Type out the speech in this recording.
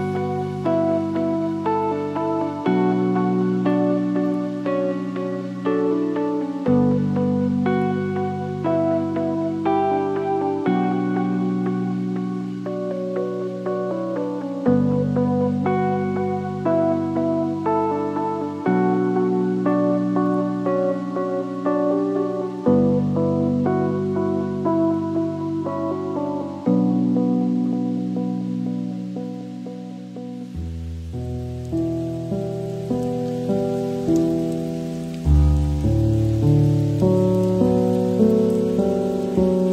(no speech)